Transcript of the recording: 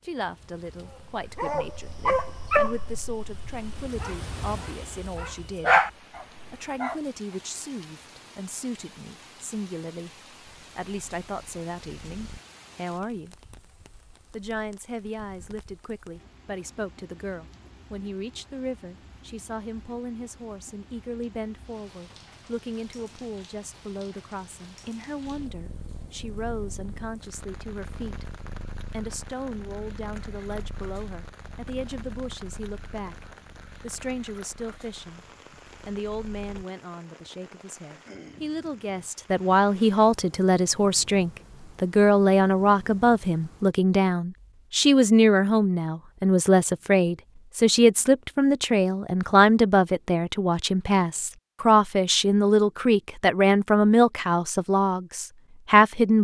She laughed a little, quite good-naturedly, and with the sort of tranquility obvious in all she did. A tranquility which soothed and suited me singularly. At least I thought so that evening. "How are you?" The giant's heavy eyes lifted quickly, but he spoke to the girl. When he reached the river, she saw him pull in his horse and eagerly bend forward, looking into a pool just below the crossing. In her wonder, she rose unconsciously to her feet, and a stone rolled down to the ledge below her. At the edge of the bushes he looked back. The stranger was still fishing, and the old man went on with a shake of his head. He little guessed that while he halted to let his horse drink, the girl lay on a rock above him, looking down. She was nearer home now, and was less afraid, so she had slipped from the trail and climbed above it there to watch him pass. Crawfish in the little creek that ran from a milk house of logs, half hidden